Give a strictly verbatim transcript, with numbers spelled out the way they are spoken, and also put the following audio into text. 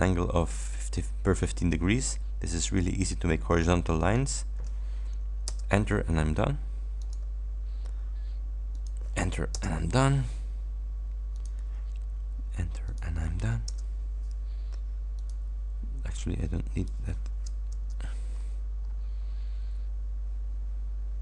angle of fifty per fifteen degrees. This is really easy to make horizontal lines. Enter and I'm done. Enter and I'm done. Enter and I'm done. Actually, I don't need that.